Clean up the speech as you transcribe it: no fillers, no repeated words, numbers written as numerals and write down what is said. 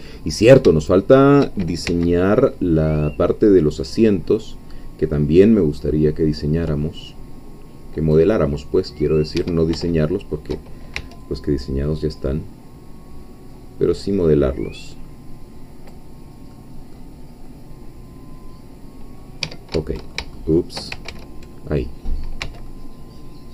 Y cierto, nos falta diseñar la parte de los asientos, que también me gustaría que diseñáramos, que modeláramos, pues, quiero decir, no diseñarlos porque pues que diseñados ya están, pero sí modelarlos. Ok, ups, ahí.